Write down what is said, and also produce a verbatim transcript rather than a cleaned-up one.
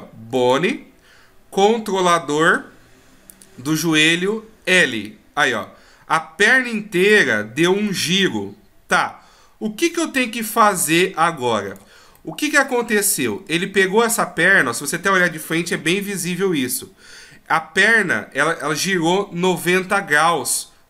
Bone, controlador do joelho L. Aí, ó. A perna inteira deu um giro. Tá. O que que eu tenho que fazer agora? O que que aconteceu? Ele pegou essa perna, se você até olhar de frente, é bem visível isso. A perna, ela, ela girou noventa graus